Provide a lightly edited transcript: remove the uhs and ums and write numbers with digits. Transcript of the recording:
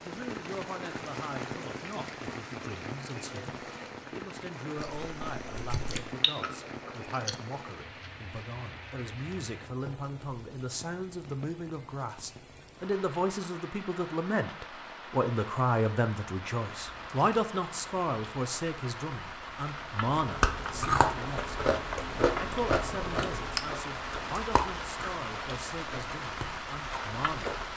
The room that you're finding to the hive is almost not because the dreams and tears. It must endure all night the laughter of the gods, with hired mockery in Bogano. There is music for Limpang Tong in the sounds of the moving of grass, and in the voices of the people that lament, or in the cry of them that rejoice. Why doth not Sparl forsake his drumming, and Mana cease to rest? I call it 7 deserts, and I said, why doth not Sparl forsake his drumming, and Mana